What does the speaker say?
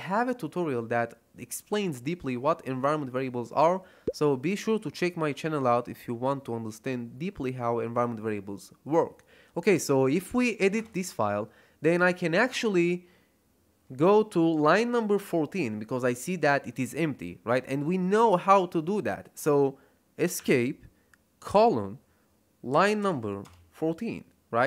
I have a tutorial that explains deeply what environment variables are, so be sure to check my channel out if you want to understand deeply how environment variables work. Okay, so if we edit this file, then I can actually go to line number 14 because I see that it is empty, right? And we know how to do that. So escape, colon, line number 14, right?